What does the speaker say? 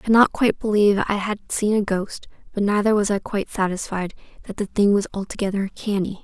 could not quite believe I had seen a ghost, but neither was I quite satisfied that the thing was altogether canny.